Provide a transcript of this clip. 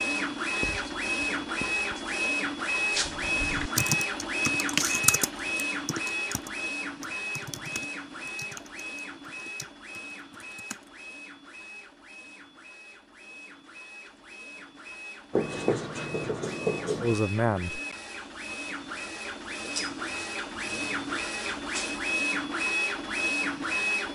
It was a man.